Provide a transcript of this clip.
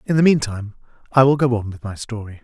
In the meantime, I will go on with my story.